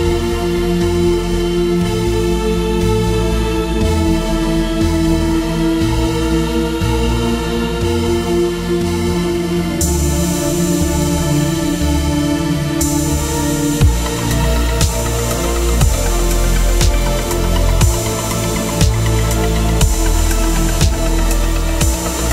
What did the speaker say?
(no speech)